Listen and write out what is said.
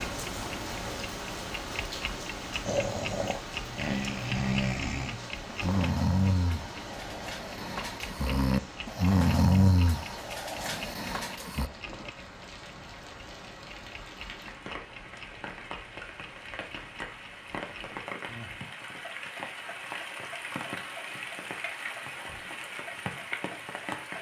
(no speech)